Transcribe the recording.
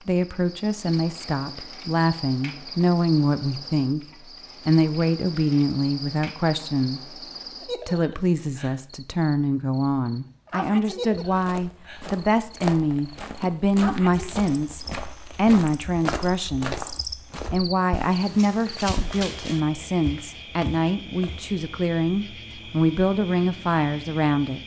They approach us and they stop, laughing, knowing what we think, and they wait obediently, without question, till it pleases us to turn and go on. I understood why the best in me had been my sins and my transgressions, and why I had never felt guilt in my sins. At night, we choose a clearing, and we build a ring of fires around it.